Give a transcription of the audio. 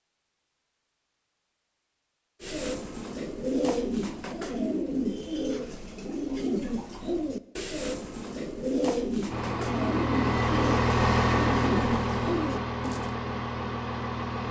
(no speech)